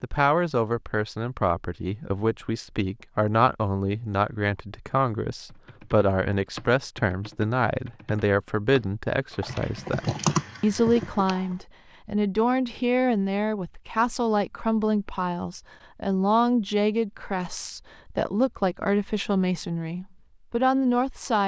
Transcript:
The powers over person and property of which we speak are not only not granted to Congress, but are in express terms denied, and they are forbidden to exercise them. Easily climbed, and adorned here and there with castle-like crumbling piles and long jagged crests that look like artificial masonry. But on the north side